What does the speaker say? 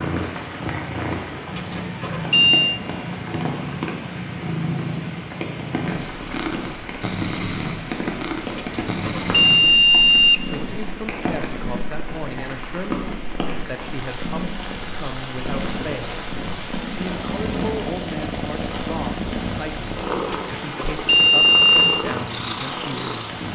That she had come without fail. The incorrigible old man's heart throbbed with excitement as he paced up and down his empty room.